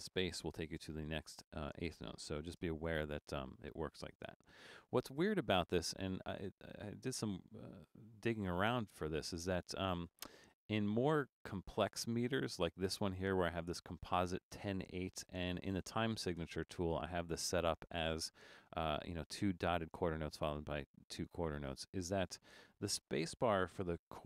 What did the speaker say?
space will take you to the next eighth note. So just be aware that it works like that. What's weird about this, and I did some digging around for this, is that in more complex meters, like this one here where I have this composite 10/8, and in the time signature tool I have this set up as 2 dotted quarter notes followed by 2 quarter notes, is that the space bar for the